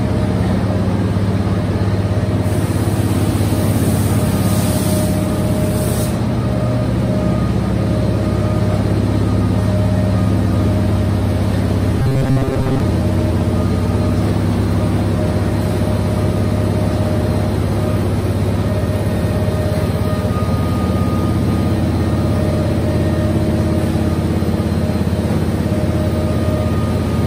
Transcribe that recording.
(no speech)